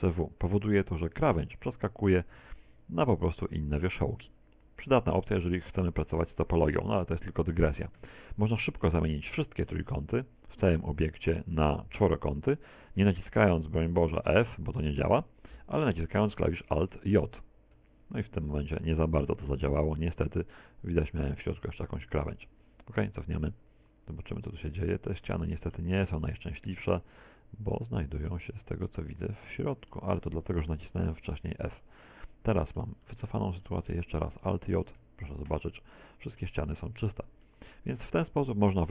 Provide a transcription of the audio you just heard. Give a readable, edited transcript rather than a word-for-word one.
CW. Powoduje to, że krawędź przeskakuje na po prostu inne wierzchołki. Przydatna opcja, jeżeli chcemy pracować z topologią, no ale to jest tylko dygresja. Można szybko zamienić wszystkie trójkąty w całym obiekcie na czworokąty, nie naciskając, broń Boże, F, bo to nie działa, ale naciskając klawisz Alt-J. No i w tym momencie nie za bardzo to zadziałało. Niestety, widać, miałem w środku jeszcze jakąś krawędź. Ok, cofniemy. Zobaczymy, co tu się dzieje. Te ściany niestety nie są najszczęśliwsze, bo znajdują się z tego, co widzę, w środku, ale to dlatego, że nacisnąłem wcześniej F. Teraz mam wycofaną sytuację, jeszcze raz Alt-J. Proszę zobaczyć, wszystkie ściany są czyste. Więc w ten sposób można